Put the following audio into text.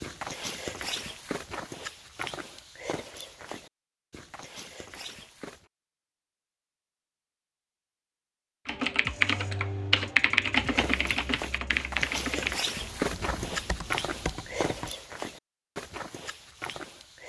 (no speech)